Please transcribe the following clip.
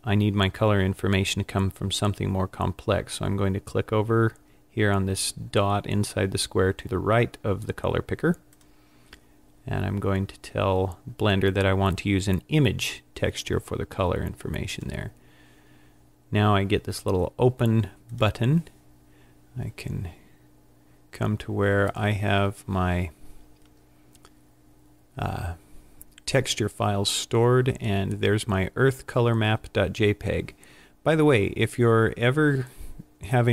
I need my color information to come from something more complex. So I'm going to click over here on this dot inside the square to the right of the color picker. And I'm going to tell Blender that I want to use an image texture for the color information there. Now I get this little open button. I can come to where I have my texture files stored, and there's my earthcolormap.jpg. By the way, if you're ever having